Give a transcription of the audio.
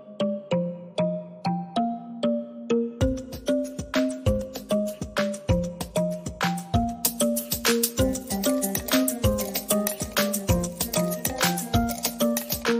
(no speech)